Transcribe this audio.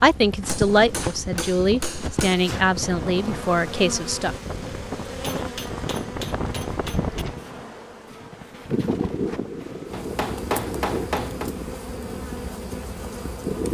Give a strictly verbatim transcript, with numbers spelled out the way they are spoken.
I think it's delightful, said Julie, standing absently before a case of stuff.